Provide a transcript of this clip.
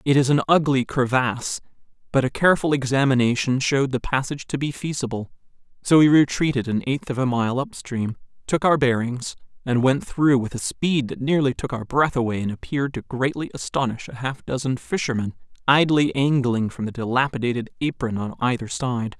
It is an ugly crevasse, but a careful examination showed the passage to be feasible. So we retreated 1/8 of a mile upstream, took our bearings, and went through with a speed that nearly took our breath away and appeared to greatly astonish a half-dozen fishermen idly angling from the dilapidated apron on either side.